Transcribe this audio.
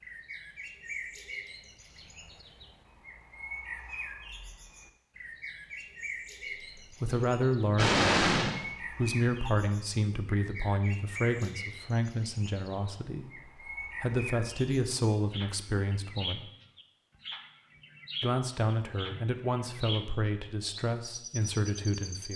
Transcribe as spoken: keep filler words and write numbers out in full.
With a rather large mouth, whose mere parting seemed to breathe upon you the fragrance of frankness and generosity, had the fastidious soul of an experienced woman. Glanced down at her and at once fell a prey to distress, incertitude, and fear.